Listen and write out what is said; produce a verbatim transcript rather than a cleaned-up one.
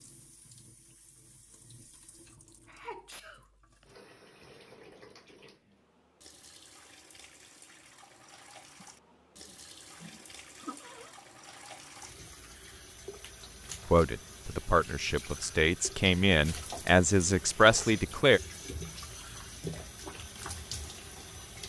Quoted, that the partnership with states came in, as is expressly declared.